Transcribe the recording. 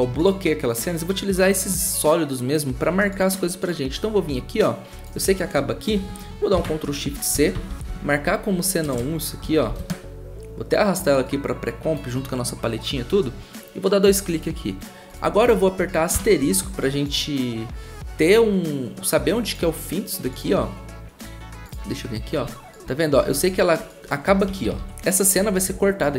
Eu bloqueei aquelas cenas, eu vou utilizar esses sólidos mesmo para marcar as coisas pra gente. Então eu vou vir aqui, ó, eu sei que acaba aqui, vou dar um Ctrl Shift C, marcar como cena 1 isso aqui, ó. Vou até arrastar ela aqui para pré-comp junto com a nossa paletinha tudo, e vou dar 2 cliques aqui. Agora eu vou apertar asterisco pra gente ter saber onde que é o fim disso daqui, ó. Deixa eu ver aqui, ó. Tá vendo, ó? Eu sei que ela acaba aqui, ó. Essa cena vai ser cortada